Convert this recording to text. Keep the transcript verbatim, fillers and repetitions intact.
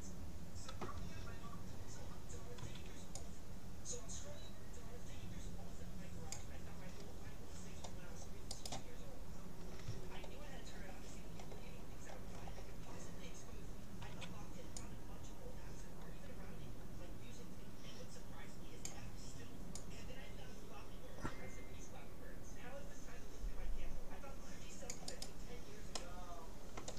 (no speech)